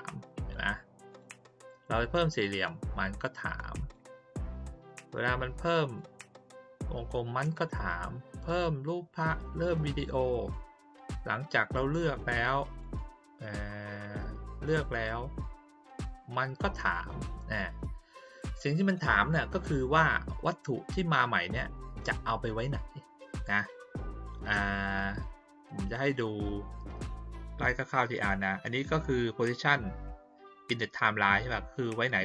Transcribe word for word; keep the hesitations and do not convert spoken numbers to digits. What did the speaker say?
ามเห็นไหมเราไปเพิ่มสี่เหลี่ยมมันก็ถามเวลามันเพิ่มวงกลมมันก็ถามเพิ่มรูปภาพเริ่มวิดีโอหลังจากเราเลือกแล้วเอ่อเลือกแล้วมันก็ถามนะสิ่งที่มันถามเนี่ยก็คือว่าวัตถุที่มาใหม่เนี่ยจะเอาไปไว้ไหนนะอ่าผมจะให้ดูไล่คร่าวๆที่อ่านนะอันนี้ก็คือ position in the timeline ใช่ไหมคือไว้ไหน